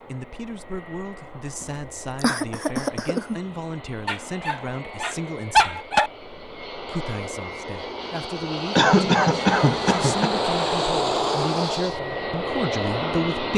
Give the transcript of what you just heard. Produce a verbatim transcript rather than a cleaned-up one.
In the Petersburg world, this sad side of the affair again involuntarily centered around a single incident. Kutaisov's death. After the release of the she seemed to gain control, and even cheerful, and cordially, though with